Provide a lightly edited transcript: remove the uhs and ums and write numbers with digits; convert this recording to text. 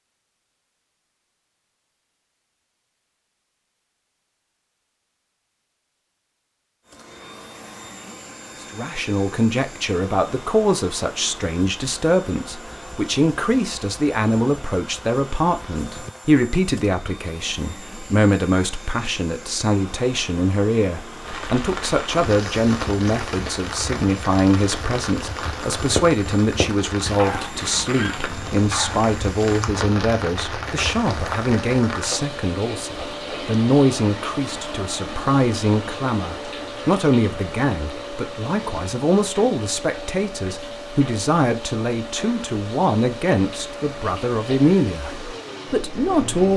Rational conjecture about the cause of such strange disturbance, which increased as the animal approached their apartment. He repeated the application, murmured a most passionate salutation in her ear, and took such other gentle methods of signifying his presence as persuaded him that she was resolved to sleep in spite of all his endeavours. The sharper having gained the second also, the noise increased to a surprising clamour, not only of the gang, but likewise of almost all the spectators, who desired to lay 2 to 1 against the brother of Emilia. But not all